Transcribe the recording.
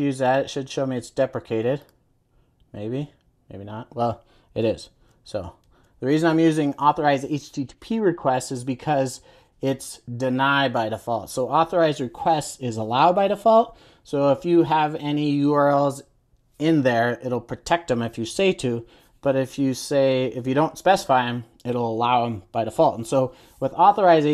use that. It should show me it's deprecated. Maybe, maybe not. Well, it is. So the reason I'm using authorize HTTP requests is because it's denied by default. So authorize requests is allowed by default. So if you have any URLs in there, it'll protect them if you say to, but if you don't specify them, it'll allow them by default. And so with authorize